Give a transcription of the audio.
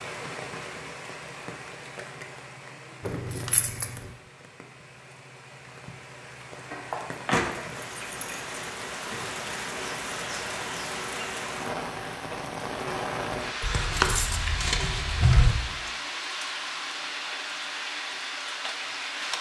(no speech)